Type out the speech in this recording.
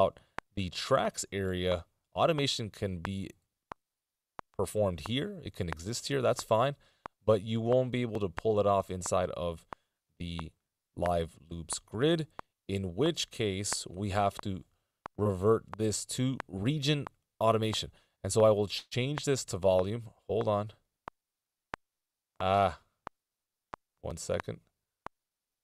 the tracks area, automation can be performed here. It can exist here. That's fine. But you won't be able to pull it off inside of the live loops grid, in which case we have to revert this to region automation. And so I will change this to volume. Hold on. 1 second.